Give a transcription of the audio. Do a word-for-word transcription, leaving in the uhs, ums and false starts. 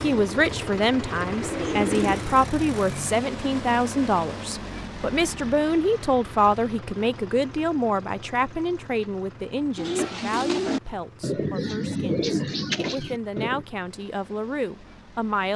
He was rich for them times, as he had property worth seventeen thousand dollars. But Mister Boone, he told Father he could make a good deal more by trapping and trading with the Injuns valuable pelts, or fur skins, within the now county of LaRue, a mile